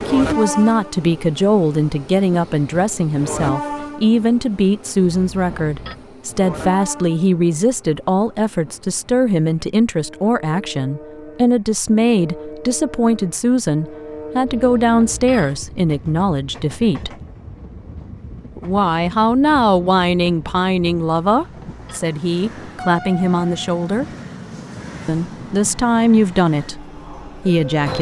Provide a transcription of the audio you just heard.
Keith was not to be cajoled into getting up and dressing himself, even to beat Susan's record. Steadfastly he resisted all efforts to stir him into interest or action, and a dismayed, disappointed Susan had to go downstairs in acknowledged defeat. "Why, how now, whining, pining lover?" said he, clapping him on the shoulder. "This time you've done it," he ejaculated.